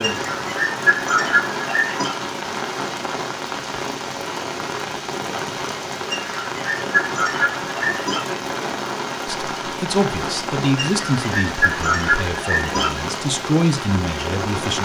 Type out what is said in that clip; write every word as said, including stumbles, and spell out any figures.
It's obvious that the existence of these people who play a foreign violence destroys in a measure the efficiency